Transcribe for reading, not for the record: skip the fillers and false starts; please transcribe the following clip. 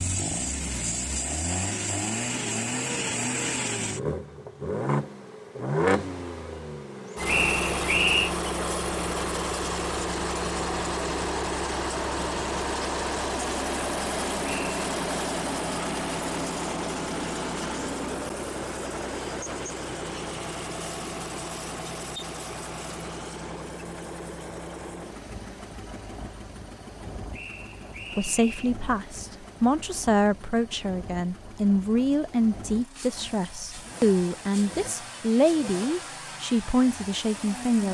Was safely past, Montresor approached her again, in real and deep distress. Ooh, and this lady, she pointed a shaking finger